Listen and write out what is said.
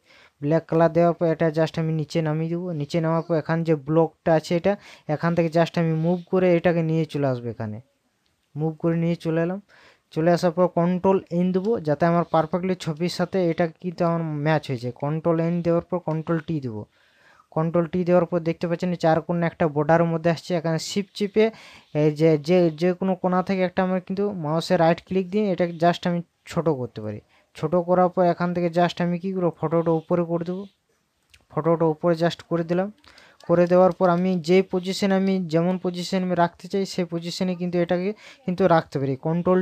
Black colour দেওয়ার পর এটা জাস্ট আমি নিচে নামিয়ে দেবো। নিচে নামার পর এখান যে ব্লকটা আছে এটা এখান থেকে জাস্ট আমি মুভ করে এটাকে নিয়ে চলে আসবো। এখানে মুভ করে নিয়ে চলে এলাম। চলে আসার পর কন্ট্রোল এন দেবো যাতে আমার পারফেক্টলি ছবির সাথে এটা কিন্তু আমার ম্যাচ হয়েছে। কন্ট্রোল এন দেওয়ার পর কন্ট্রোল টি দেবো। কন্ট্রোল টি দেওয়ার পর দেখতে পাচ্ছেন চার কোণে একটা বর্ডারের মধ্যে আসছে। এখানে শিফট চিপে যে কোনো কোণা থেকে একটা আমরা কিন্তু মাউসে রাইট ক্লিক দিয়ে এটাকে জাস্ট আমি ছোট করতে পারি। ছোট করার পর এখান থেকে জাস্ট আমি কী করবো ফটোটা উপরে করে দেবো। ফটোটা উপরে জাস্ট করে দিলাম। করে দেওয়ার পর আমি যে পজিশনে আমি যেমন পজিশনে আমি রাখতে চাই সেই পজিশনে কিন্তু এটাকে কিন্তু রাখতে পারি। কন্ট্রোল